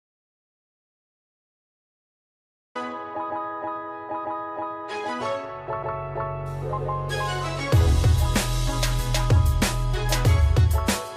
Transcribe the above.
(no speech)